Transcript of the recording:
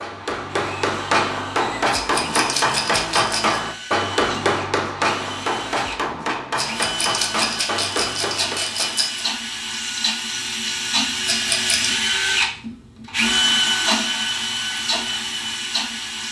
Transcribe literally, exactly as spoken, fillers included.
(no speech)